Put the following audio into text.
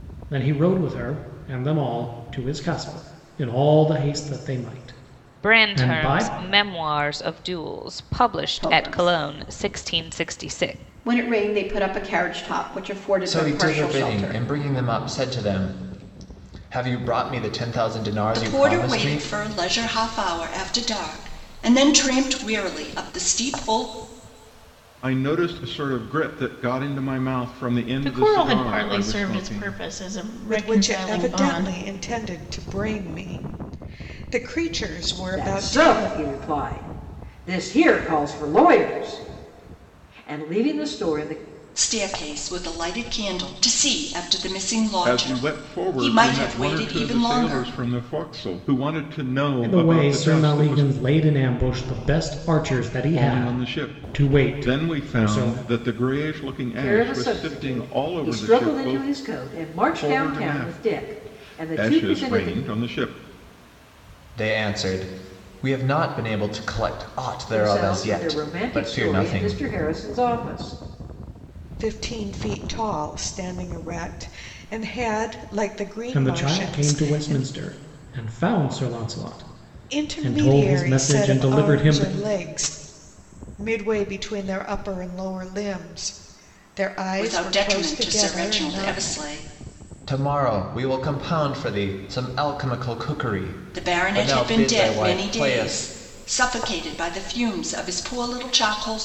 Then he rode with her and them all to his castle, in all the haste that they might. Brantôme's Memoirs of Duels, published at Cologne, 1666. When it rained, they put up a carriage top, which afforded them partial shelter. So he did their bidding, and bringing them up, said to them, "Have you brought me the 10,000 dinars you promised me?" The porter waited for a leisure half-hour after dark, and then tramped wearily up the steep old... I noticed a sort of grit that got into my mouth from the end of the cigar. The quarrel had partly served its purpose as a reconciling which it evidently intended to brain me. The creatures were about... So, he replied, this here calls for lawyers. And leaving the store in the staircase with a lighted candle to see after the missing lodger. As we went forward, he might have waited even longer. From the forecastle who wanted to know in the way Sir Maleagans laid in ambush the best archers that he had on the ship to wait. Then we found that the grayish-looking ash was sifting all over the ship. He struggled into his coat and marched downtown with Dick. And the ashes rained on the ship. They answered, "We have not been able to collect aught thereof as yet, but fear nothing." Mr. Harrison's office. 15 feet tall, standing erect, and had, like the Green Martians... And the child came to Westminster, and found Sir Launcelot, and told his message and delivered him legs, midway between their upper and lower limbs. Their eyes without detriment to Sir Reginald Eversley. "Tomorrow we will compound for thee some alchemical cookery." The baronet had been dead many days, suffocated by the fumes of his poor little charcoal